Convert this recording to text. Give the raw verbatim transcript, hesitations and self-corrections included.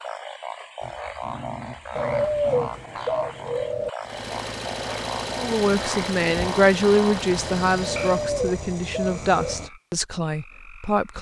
The works of man and gradually reduce the hardest rocks to the condition of dust as clay, pipe